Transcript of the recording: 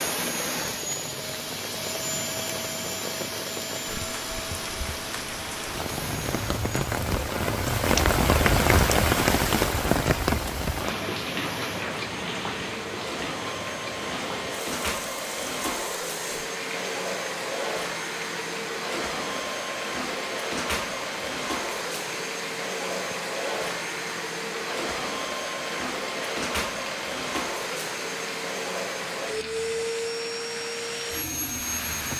(no speech)